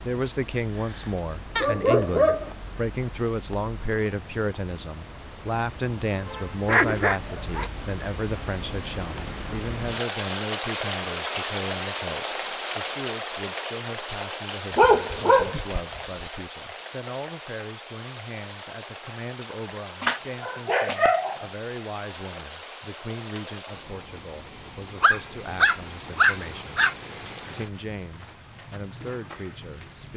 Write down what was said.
There was the king once more, and England, breaking through its long period of Puritanism, laughed and danced with more vivacity than ever the French had shown. Even had there been no Pretenders to carry on the torch, the Stuarts would still have passed into history as most loved by the people. Then all the fairies joining hands at the command of Oberon, dancing sang, "A very wise woman, the Queen Regent of Portugal, was the first to act on this information." King James, an absurd creature,